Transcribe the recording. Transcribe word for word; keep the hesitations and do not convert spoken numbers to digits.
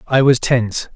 I was tense.